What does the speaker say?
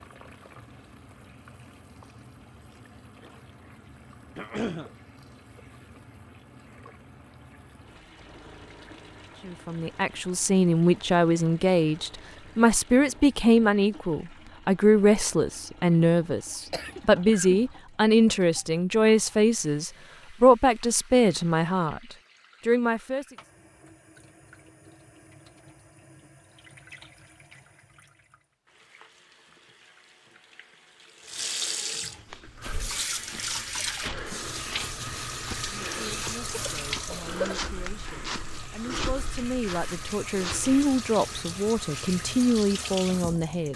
From the actual scene in which I was engaged, my spirits became unequal. I grew restless and nervous, but busy, uninteresting, joyous faces brought back despair to my heart. During my first and this was to me like the torture of single drops of water continually falling on the head.